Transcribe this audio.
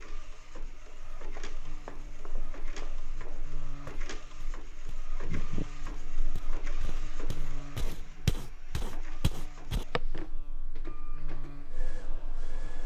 (no speech)